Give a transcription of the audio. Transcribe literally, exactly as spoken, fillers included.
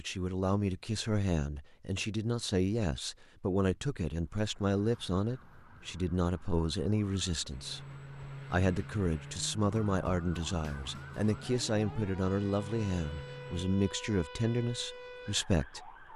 she would allow me to kiss her hand, and she did not say yes, but when I took it and pressed my lips on it, she did not oppose any resistance. I had the courage to smother my ardent desires, and the kiss I imprinted on her lovely hand was a mixture of tenderness, respect,